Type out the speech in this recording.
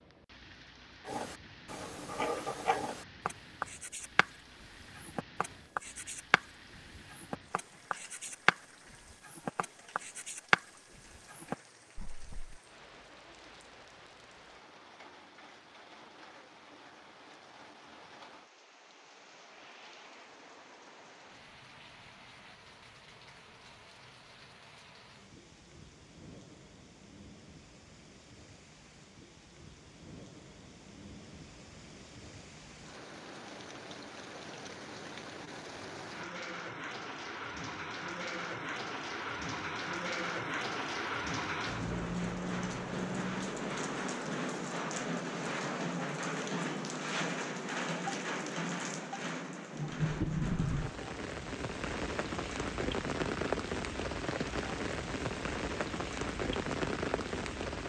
(no speech)